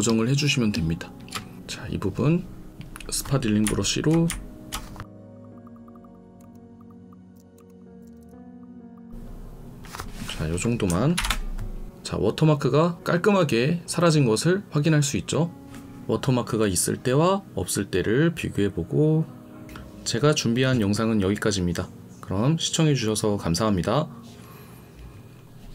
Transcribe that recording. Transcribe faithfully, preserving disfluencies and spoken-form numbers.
고정을 해주시면 됩니다. 자, 이 부분 스파딜링 브러쉬로 자, 요 정도만. 자, 워터마크가 깔끔하게 사라진 것을 확인할 수 있죠. 워터마크가 있을 때와 없을 때를 비교해보고, 제가 준비한 영상은 여기까지입니다. 그럼 시청해주셔서 감사합니다.